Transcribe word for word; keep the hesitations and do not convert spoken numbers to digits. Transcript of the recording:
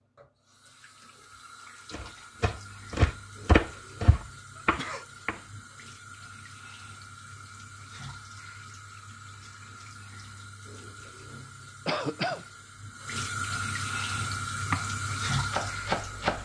(no speech)